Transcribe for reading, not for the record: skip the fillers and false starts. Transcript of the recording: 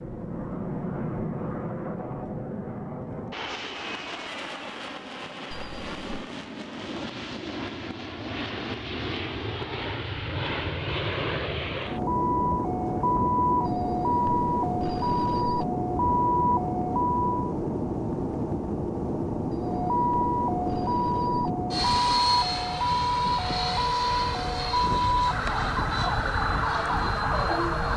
(no speech)